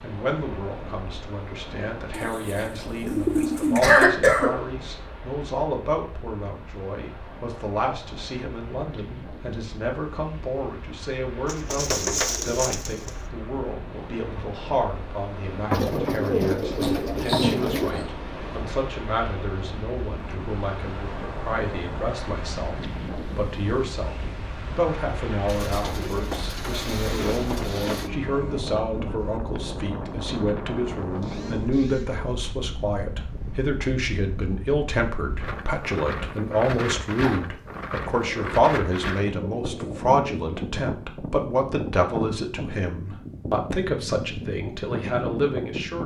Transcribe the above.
And when the world comes to understand that Harry Annesley, in the midst of all his inquiries, knows all about poor Mountjoy, was the last to see him in London, and has never come forward to say a word about him, then I think the world will be a little hard on the immaculate Harry Annesley. And she was right. On such a matter there is no one to whom I can with propriety address myself, but to yourself. About half an hour afterwards, listening at her own door, she heard the sound of her uncle's feet as he went to his room, and knew that the house was quiet. Hitherto she had been ill-tempered, petulant, and almost rude. Of course your father has made a most fraudulent attempt, but what the devil is it to him? Not think of such a thing till he had a living assured